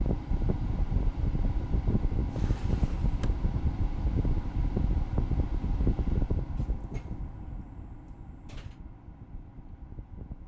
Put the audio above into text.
(no speech)